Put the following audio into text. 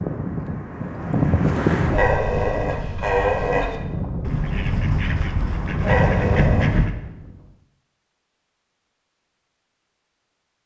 (no speech)